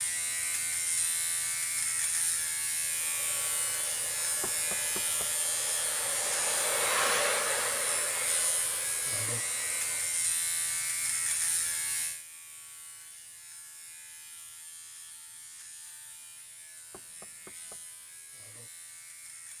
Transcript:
(no speech)